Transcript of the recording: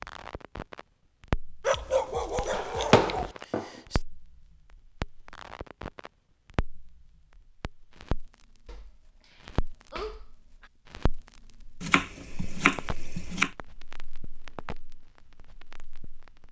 (no speech)